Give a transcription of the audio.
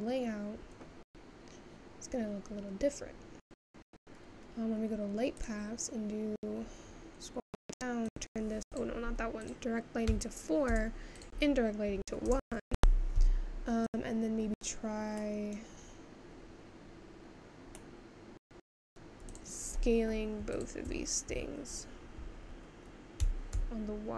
layout, it's gonna look a little different. When we go to light paths and do scroll down, turn this, oh no, not that one, direct lighting to 4, indirect lighting to 1, and then maybe try scaling both of these things on the Y